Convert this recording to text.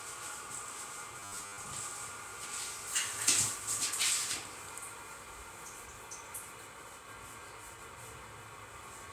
(no speech)